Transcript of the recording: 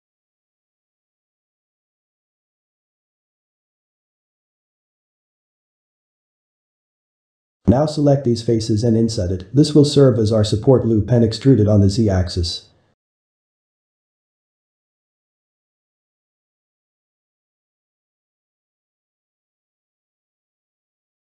Now select these faces and inset it. This will serve as our support loop and extrude it on the Z-axis.